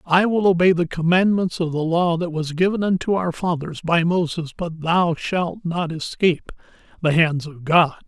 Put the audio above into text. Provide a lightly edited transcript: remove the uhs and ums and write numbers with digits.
I will obey the commandments of the law that was given unto our fathers by Moses, but thou shalt not escape the hands of God.